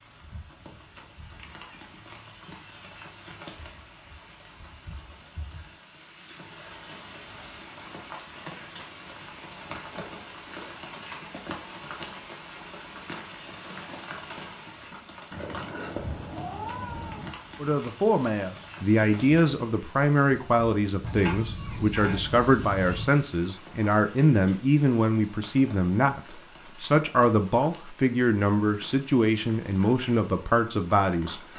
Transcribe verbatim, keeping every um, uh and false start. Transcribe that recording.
What are the formas? The ideas of the primary qualities of things, which are discovered by our senses, and are in them even when we perceive them not. Such are the bulk, figure, number, situation, and motion of the parts of bodies,